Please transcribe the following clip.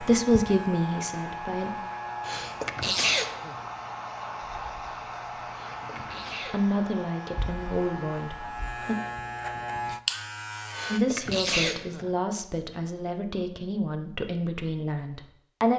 This will give me, he said, pride. Another like it in an old world. And this here bit is the last bit I will ever take anyone to in between land. And